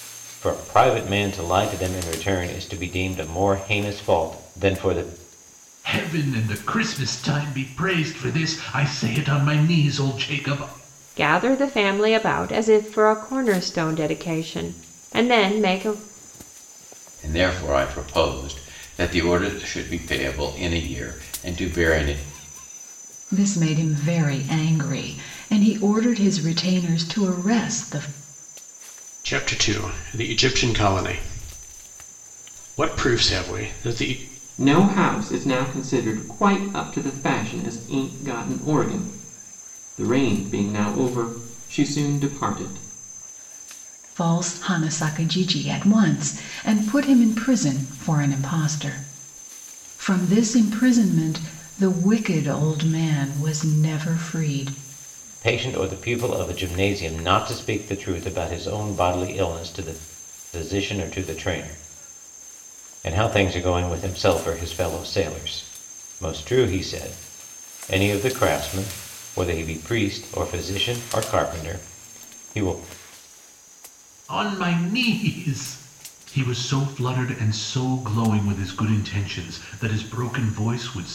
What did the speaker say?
For a private man to lie to them in return is to be deemed a more heinous fault than for the... Heaven and the Christmas time be praised for this. I say it on my knees, old Jacob. Gather the family about as if for a cornerstone dedication, and then make a... And therefore I proposed that the order should be payable in a year, and to bear in it. This made him very angry, and he ordered his retainers to arrest the... Chapter 2. The Egyptian Colony. What proofs have we that the... No house is now considered quite up to the fashion as ain't got an organ. The reign being now over, she soon departed. False Hanasaka Jiji at once, and put him in prison for an impostor. From this imprisonment, the wicked old man was never freed. Patient or the pupil of a gymnasium not to speak the truth about his own bodily illness to the physician or to the trainer. And how things are going with himself or his fellow sailors. Most true, he said. Any of the craftsmen, whether he be priest or physician or carpenter, he will... On my knees! He was so fluttered and so glowing with his good intentions that his broken voice would